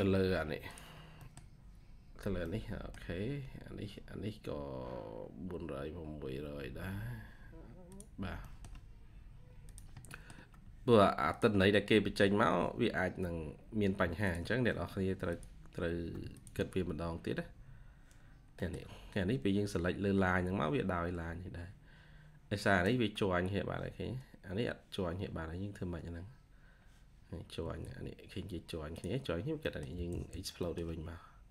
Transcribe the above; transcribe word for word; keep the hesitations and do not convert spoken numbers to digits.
เลยอันนี้เลยนี่โอเคอันนี้อันนี้ก็บุญเลยผมบุญเลยได้บ่าเบื่ออาตันไหนได้เก็บไปใจเมาวิอาจนั่งเมียนปัญหาจังเด็ดออกนี่ตระตระเกิดเปลี่ยนบันดองติดนะแค่นี้แค่นี้ไปยิงสไลด์เลือลายอย่างเมาวิดาวลายนี่ได้ไอ้สายนี้ไปจวนเหตุบาอะไรแค่อันนี้จวนเหตุบาอะไรยิ่งเท่าไหร่นั่งจวนอันนี้แค่จวนแค่จวนที่เกิดอันนี้ยิง explode ได้บ้างมา